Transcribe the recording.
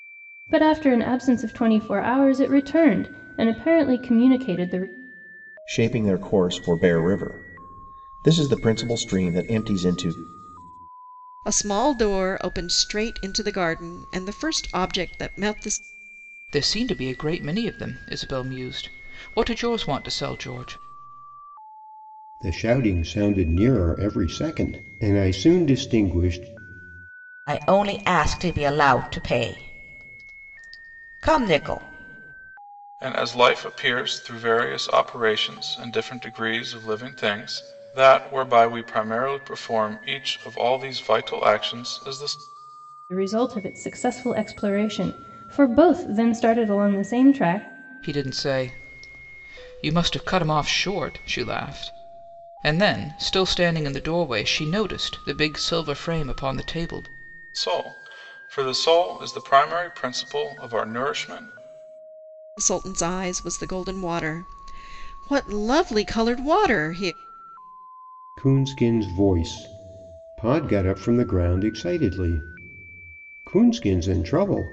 But after an absence of 24 hours, it returned and apparently communicated shaping their course for Bear River. This is the principal stream that empties into. A small door opened straight into the garden, and the first object that met the... There seem to be a great many of them, Isabel mused. What did yours want to sell, George? The shouting sounded nearer every second, and I soon distinguished... I only ask to be allowed to pay. Come, Nickel. And as life appears through various operations and different degrees of living things, that whereby we primarily perform each of all these vital actions is the result of its successful exploration, for both then started along the same track. He didn't say. You must have cut him off short, she laughed. And then, still standing in the doorway, she noticed the big silver frame upon the table. Soul, for the soul is the primary principle of our nourishment. The Sultan's eyes was the golden water. What lovely colored water! Coonskin's voice. Pod got up from the ground excitedly. Coonskin's in trouble.